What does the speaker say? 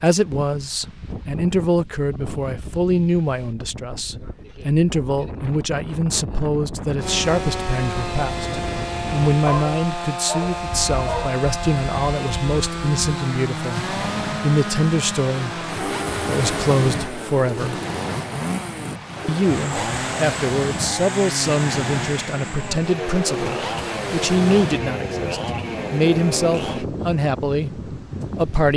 As it was, an interval occurred before I fully knew my own distress, an interval in which I even supposed that its sharpest pangs were past, and when my mind could soothe itself by resting on all that was most innocent and beautiful, in the tender story that was closed forever. You, afterwards, several sums of interest on a pretended principle, which he knew did not exist, made himself, unhappily, a party